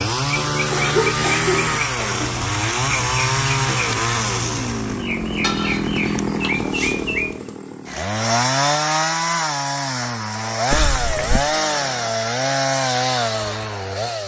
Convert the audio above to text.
(no speech)